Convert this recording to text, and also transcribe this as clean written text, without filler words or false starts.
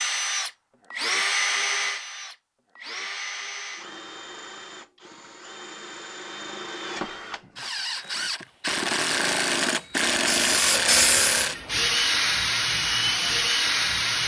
(no speech)